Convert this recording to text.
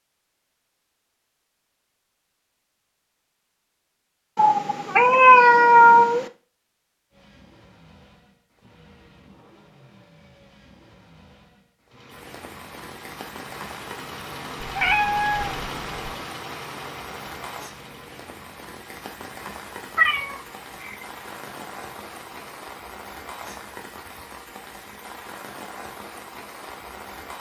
(no speech)